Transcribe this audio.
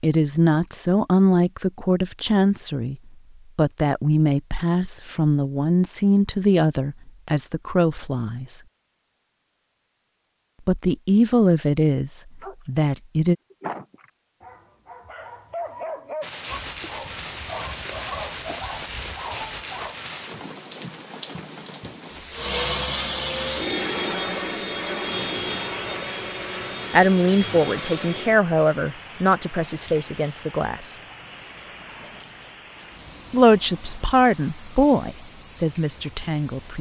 It is not so unlike the Court of Chancery, but that we may pass from the one scene to the other as the crow flies. But the evil of it is that it is Adam leaned forward, taking care, however, not to press his face against the glass. "Lordship's pardon, boy," says Mr. Tangle